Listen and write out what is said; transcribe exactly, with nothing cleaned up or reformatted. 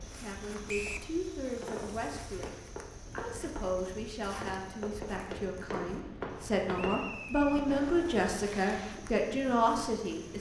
Tavern is two-thirds of Westwood. I suppose we shall have to respect your claim, said Nora. But remember, Jessica, that generosity is